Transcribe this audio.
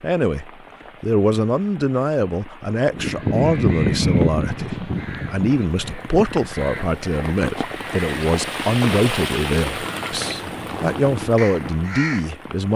Anyway, there was an undeniable and extraordinary similarity, and even Mr. Portlethorpe had to admit that it was undoubtedly there. That young fellow at Dundee is